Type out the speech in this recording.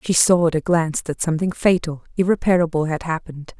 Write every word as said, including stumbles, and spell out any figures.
She saw at a glance that something fatal, irreparable had happened.